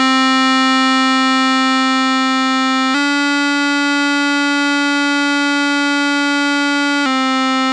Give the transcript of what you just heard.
(no speech)